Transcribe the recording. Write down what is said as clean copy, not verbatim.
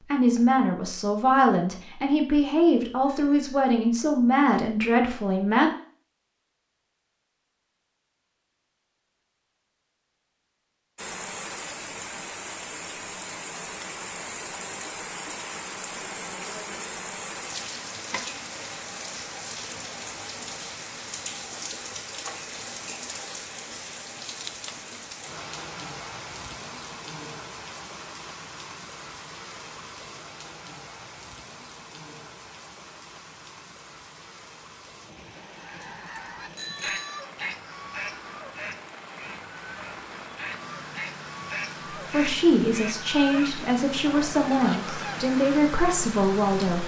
And his manner was so violent, and he behaved all through his wedding in so mad and dreadfully mad. For she is as changed as if she were someone else. Then they irrepressible, Waldo,